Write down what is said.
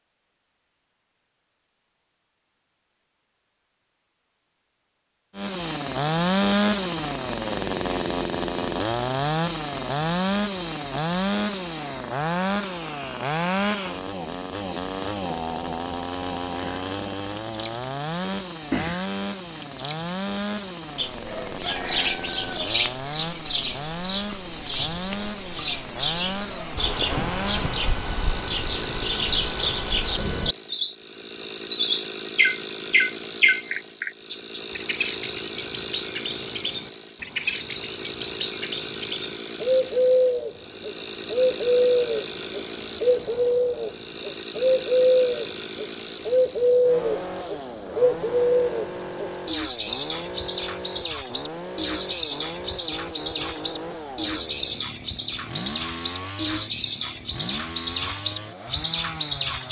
(no speech)